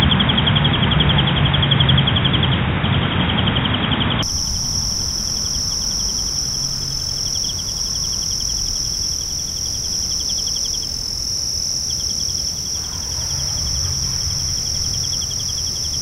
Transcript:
(no speech)